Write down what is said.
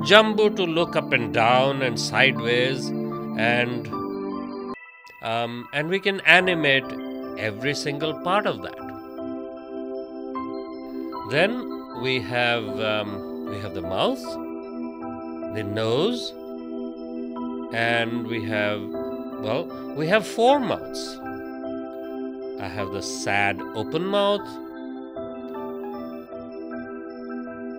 Jumbo to look up and down and sideways, and we can animate every single part of that. Then we have the mouth, the nose, and we have 4 mouths. I have the sad open mouth,